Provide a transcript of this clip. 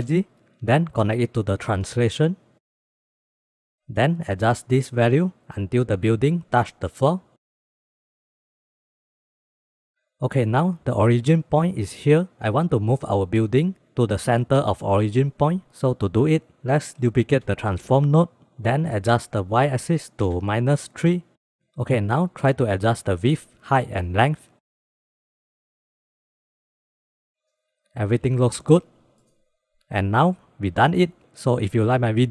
then connect it to the translation. Then adjust this value until the building touches the floor. Okay, now the origin point is here. I want to move our building to the center of origin point. So to do it, let's duplicate the transform node. Then adjust the y-axis to -3. Okay, now try to adjust the width, height and length. Everything looks good. And now we done it. So if you like my video,